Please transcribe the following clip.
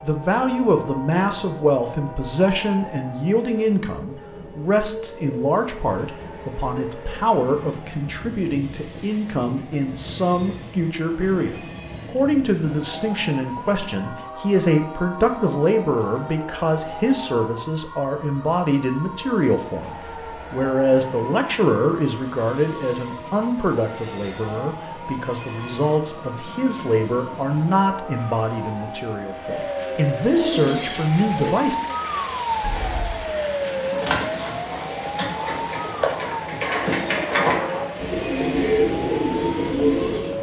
The value of the mass of wealth in possession and yielding income rests in large part upon its power of contributing to income in some future period. According to the distinction in question, he is a productive laborer because his services are embodied in material form, whereas the lecturer is regarded as an unproductive laborer because the results of his labor are not embodied in material form. In this search for new devices,